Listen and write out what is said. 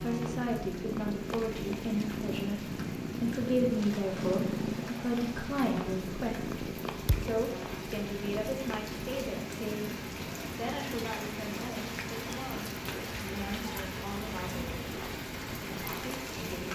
Our society could not afford you any pleasure, and forgive me therefore if I decline your request. So Genevievis might stay there, saying, then I shall not return home, but tomorrow. The man heard all about it.